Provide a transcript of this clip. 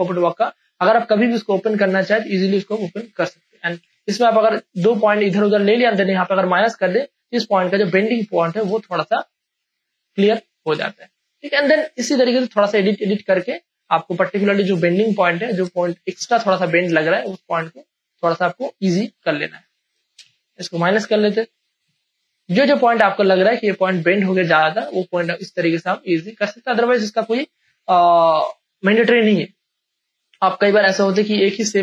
Walk का, अगर आप कभी भी इसको ओपन करना चाहे तो इजीली इसको ओपन कर सकते हैं। एंड इसमें आप अगर 2 पॉइंट इधर उधर ले लिया, यहाँ पे अगर माइनस कर दे, इस पॉइंट का जो बेंडिंग पॉइंट है वो थोड़ा सा क्लियर हो जाता है, ठीक है। एंड देन इसी तरीके से थोड़ा सा एडिट करके आपको पर्टिकुलरली जो बेंडिंग पॉइंट है, जो पॉइंट एक्स्ट्रा थोड़ा सा बेंड लग रहा है, उस पॉइंट को थोड़ा सा आपको इजी कर लेना है। इसको माइनस कर लेते, जो पॉइंट आपको लग रहा है कि ये पॉइंट बेंड हो गया ज्यादा, वो पॉइंट इस तरीके से आप इजी कर सकते हैं। अदरवाइज इसका कोई मैंडेटरी नहीं है। आप कई बार ऐसा होता है कि एक ही